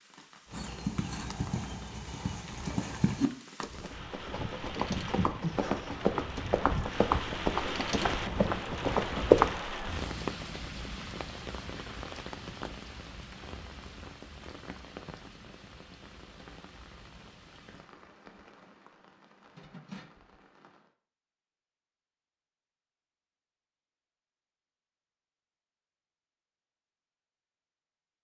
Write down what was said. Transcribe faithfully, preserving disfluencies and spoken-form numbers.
(no speech)